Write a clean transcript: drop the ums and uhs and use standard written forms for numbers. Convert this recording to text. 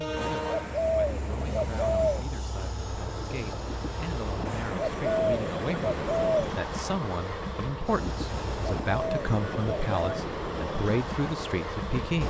By rowing around on either side of the castle gate and along the narrow street leading away from it, that someone of importance was about to come from the palace and parade through the streets of Peking.